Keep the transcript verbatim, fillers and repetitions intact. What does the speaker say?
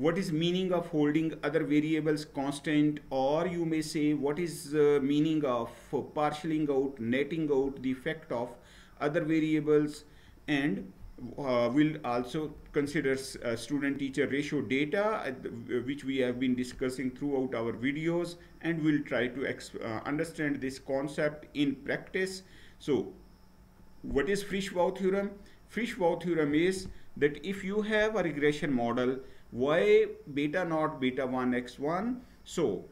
what is meaning of holding other variables constant, or you may say what is uh, meaning of uh, partialing out, netting out the effect of other variables, and uh, we'll also consider uh, student-teacher ratio data, uh, which we have been discussing throughout our videos, and we'll try to ex uh, understand this concept in practice. So what is Frisch-Wau theorem? Frisch-Wau theorem is that if you have a regression model y beta naught beta one x one, so